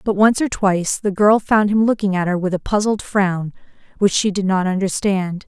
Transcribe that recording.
But once or twice the girl found him looking at her with a puzzled frown, which she did not understand.